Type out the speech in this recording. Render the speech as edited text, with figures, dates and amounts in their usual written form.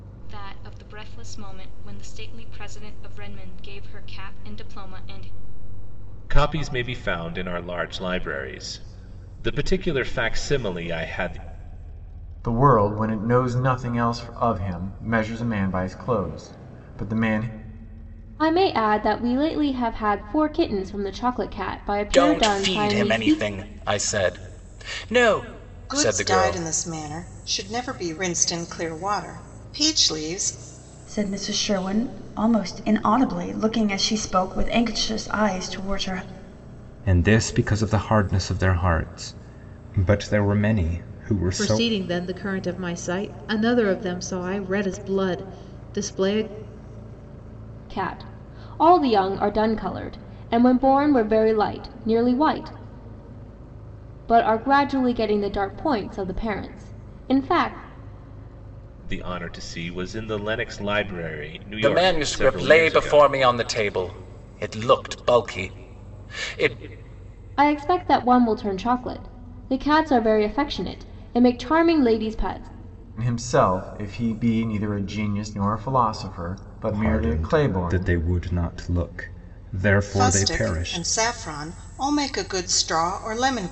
that of the breathless moment when the stately president of Renmond gave her cap and diploma and... Copies may be found in our large libraries. The particular facsimile I had... The world, when it knows nothing else of him, measures a man by his clothes. But the man... I may add that we lately have had 4 kittens from the chocolate cat by a pure Don't feed him anything, I said. No, said the girl. Goods dyed in this manner should never be rinsed in clear water. Peach leaves, said Mrs. Sherwin, almost inaudibly, looking as she spoke with anxious eyes towards her. And this because of the hardness of their hearts. But there were many who were Proceeding then the current of my sight, another of them saw I, red as blood, display a cat. All the young are dun-colored, and when born were very light, nearly white, but are gradually getting the dark points of the parents. In fact, the honor to see was in the Lenox Library, New York. The manuscript lay before me on the table. It looked bulky. I expect that one will turn chocolate. The cats are very affectionate, and make charming ladies' pets. Himself, if he be neither a genius nor a philosopher, but merely a claiborne, that they would not look. Therefore Fustic they perish. And saffron all make a good straw or lemon